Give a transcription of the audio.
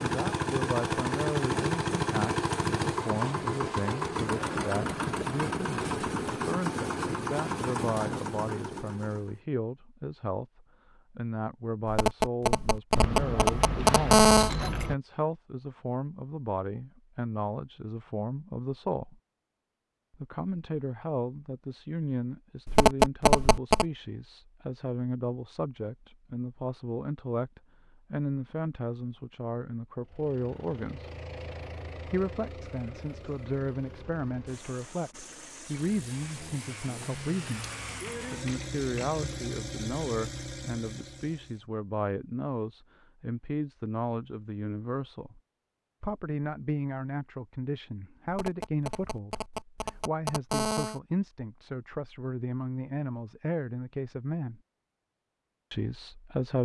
that will by primarily anything acts in the form of a thing to which that is to be attributed. For instance, that whereby a body is primarily healed is health, and that whereby the soul most primarily is knowledge. Hence health is a form of the body, and knowledge is a form of the soul. The commentator held that this union is through the intelligible species, as having a double subject, in the possible intellect, and in the phantasms which are in the corporeal organs. He reflects then, since to observe and experiment is to reflect. He reasons, since it cannot help reasoning. The materiality of the knower and of the species whereby it knows impedes the knowledge of the universal. Property not being our natural condition, how did it gain a foothold? Why has the social instinct so trustworthy among the animals erred in the case of man? As